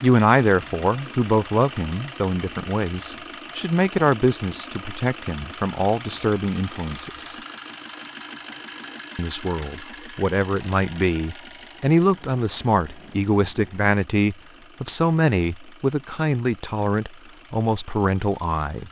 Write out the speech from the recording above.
You and I, therefore, who both love him, though in different ways, should make it our business to protect him from all disturbing influences in this world, whatever it might be. And he looked on the smart, egoistic vanity of so many with a kindly, tolerant, almost parental eye.